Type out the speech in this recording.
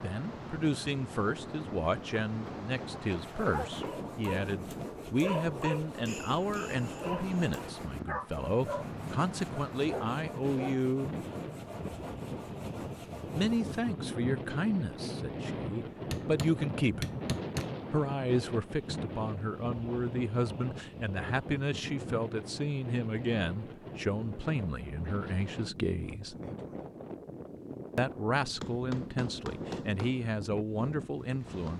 Then, producing first his watch and next his purse, he added, "We have been an hour and 40 minutes, my good fellow. Consequently, I owe you—" "Many thanks for your kindness," said she, "but you can keep it." Her eyes were fixed upon her unworthy husband, and the happiness she felt at seeing him again shone plainly in her anxious gaze. "That rascal intensely, and he has a wonderful influence